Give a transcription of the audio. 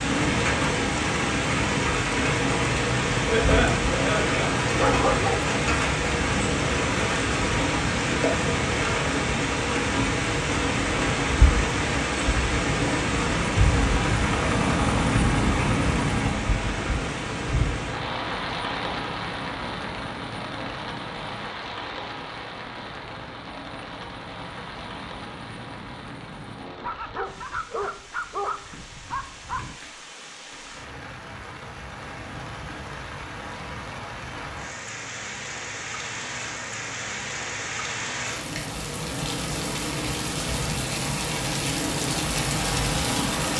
(no speech)